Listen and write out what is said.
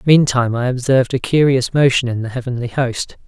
Meantime I observed a curious motion in the heavenly host.